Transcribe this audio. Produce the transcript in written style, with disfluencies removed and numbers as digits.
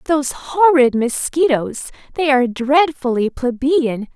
Those horrid mosquitoes, they are dreadfully plebeian.